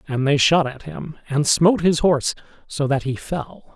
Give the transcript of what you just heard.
And they shot at him, and smote his horse, so that he fell.